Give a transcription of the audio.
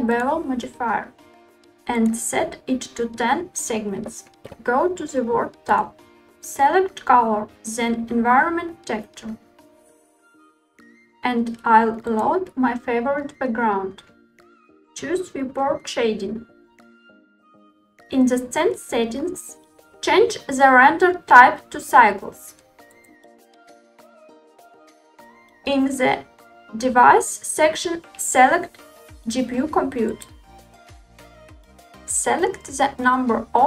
Bevel modifier and set it to 10 segments. Go to the Word tab. Select color, then environment texture. And I'll load my favorite background. Choose viewport shading. In the scene settings, change the render type to cycles. In the device section, select GPU compute. Select the number of